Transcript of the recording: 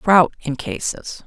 route in cases.